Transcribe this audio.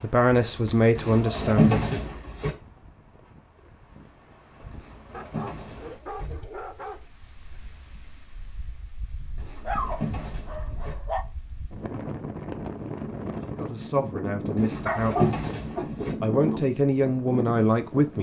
The Baroness was made to understand it. She got a sovereign out of Mr. Howard. I won't take any young woman I like with me